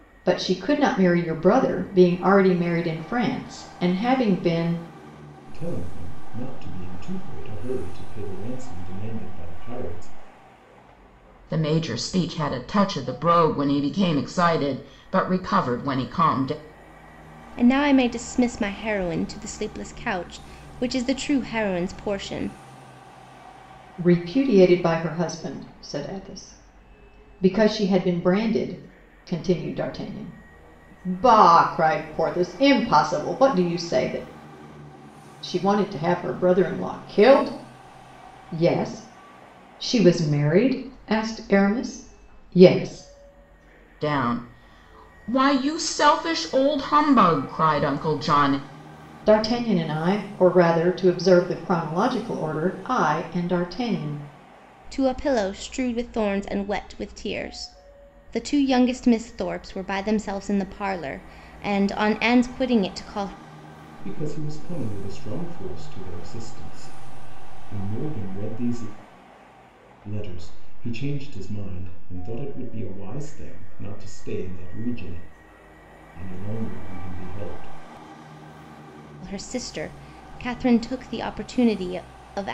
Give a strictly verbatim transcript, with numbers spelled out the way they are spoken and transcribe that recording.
But she could not marry your brother, being already married in France, and having been telling him not to be in too great a hurry to pay the ransom demanded by the pirates. The Major's speech had a touch of the brogue when he became excited, but recovered when he calmed down. And now I may dismiss my heroine to the sleepless couch, which is the true heroine's portion. Repudiated by her husband, said Athos. Because she had been branded, continued D'Artagnan. Bah, cried Porthos, impossible. What do you say, that she wanted to have her brother-in-law killed? Yes. She was married? Asked Aramis. Yes. Down. Why, you selfish old humbug, cried Uncle John. D'Artagnan and I, or rather, to observe the chronological order, I and D'Artagnan. To a pillow strewed with thorns and wet with tears. The two youngest Miss Thorpes were by themselves in the parlor, and on Anne's quitting it to call her, because he was coming with a strong force to their assistance. When Morgan read these letters, he changed his mind, and thought it would be a wise thing not to stay in that region any longer than can be helped. Her sister, Catherine, took the opportunity